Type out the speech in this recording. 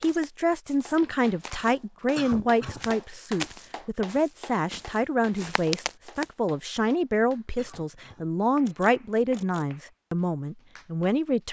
He was dressed in some kind of tight gray and white striped suit, with a red sash tied around his waist, stuck full of shiny barreled pistols and long bright bladed knives. And when he returned